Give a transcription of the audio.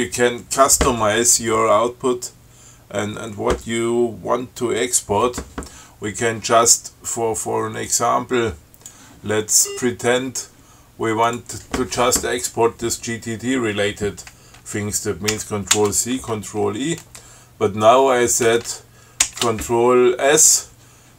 You can customize your output and what you want to export. We can just, for an example, let's pretend we want to just export this GTD related things. That means Control C, Control E. But now I said Control S